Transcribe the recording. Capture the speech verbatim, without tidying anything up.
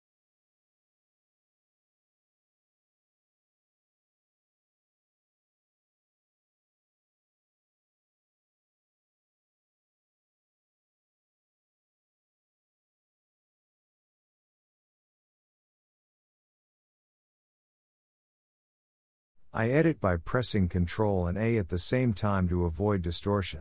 I edit by pressing Control and A at the same time to avoid distortion.